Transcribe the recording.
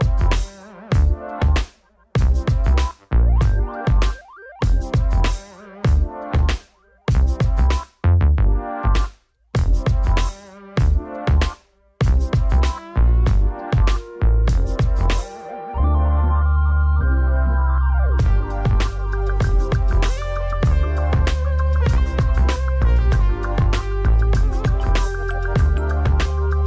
(no speech)